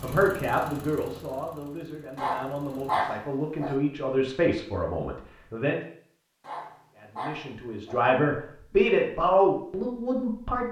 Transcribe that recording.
From her cab, the girl saw the lizard and the man on the motorcycle look into each other's face for a moment. Then, admonition to his driver, "Beat it, Bo! The wooden part